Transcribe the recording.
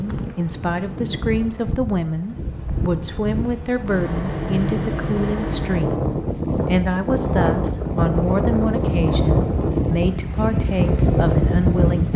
in spite of the screams of the women, would swim with their burdens into the cooling stream, and I was thus, on more than one occasion, made to partake of an unwilling